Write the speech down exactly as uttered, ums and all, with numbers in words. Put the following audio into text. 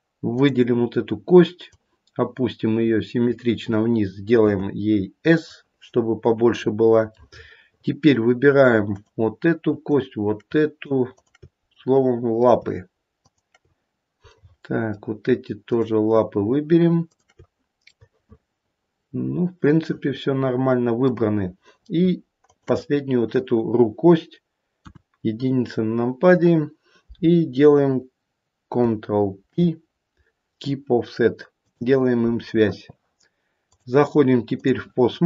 Выделим вот эту кость, опустим ее симметрично вниз, сделаем ей S, чтобы побольше была. Теперь выбираем вот эту кость, вот эту, словом лапы. Так, вот эти тоже лапы выберем. Ну, в принципе, все нормально выбраны. И последнюю вот эту рукость, единица на нампаде. И делаем контрол-P, Keep Offset. Делаем им связь. Заходим теперь в пост